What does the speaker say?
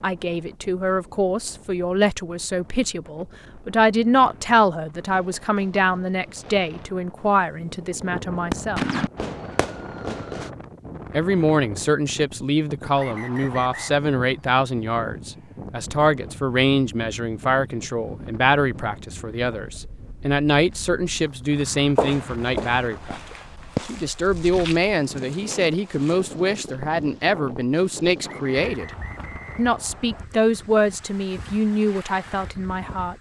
I gave it to her, of course, for your letter was so pitiable, but I did not tell her that I was coming down the next day to inquire into this matter myself. Every morning, certain ships leave the column and move off 7,000 or 8,000 yards as targets for range measuring, fire control, and battery practice for the others. And at night, certain ships do the same thing for night battery practice. She disturbed the old man so that he said he could most wish there hadn't ever been no snakes created. Do not speak those words to me if you knew what I felt in my heart.